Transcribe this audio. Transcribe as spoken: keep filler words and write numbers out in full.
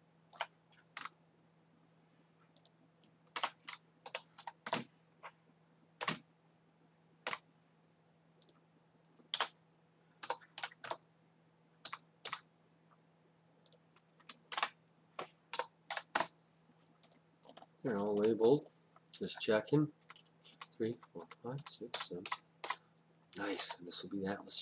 They're all labeled. Just checking. Three, four, five, six, seven. Nice. And this will be the Atlas